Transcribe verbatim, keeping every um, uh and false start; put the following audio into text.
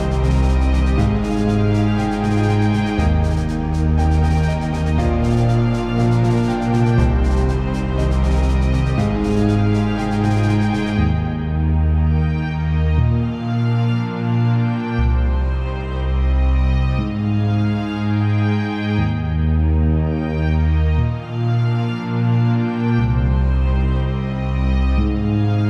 (no speech)